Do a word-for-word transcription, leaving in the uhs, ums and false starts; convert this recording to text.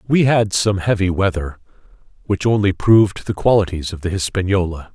We had some heavy weather, which only proved the qualities of the Hispaniola.